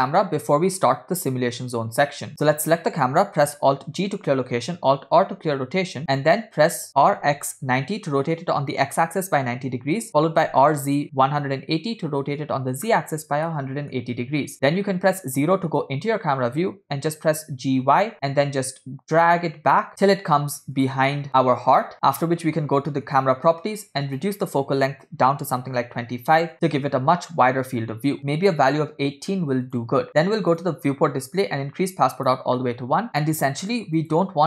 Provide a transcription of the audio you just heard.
camera before we start the simulation zone section. So let's select the camera, press Alt-G to clear location, Alt-R to clear rotation, and then press RX90 to rotate it on the X-axis by 90 degrees, followed by RZ180 to rotate it on the Z-axis by 180 degrees. Then you can press 0 to go into your camera view and just press GY and then just drag it back till it comes behind our heart, after which we can go to the camera properties and reduce the focal length down to something like 25 to give it a much wider field of view. Maybe a value of 18 will do good. Then we'll go to the viewport display and increase passport out all the way to 1, and essentially we don't want